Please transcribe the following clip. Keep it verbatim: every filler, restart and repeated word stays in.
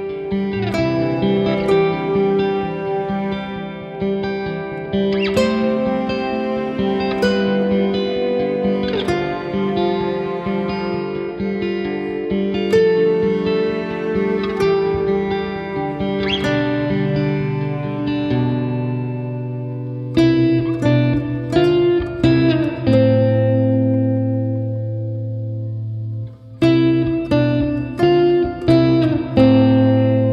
(no speech)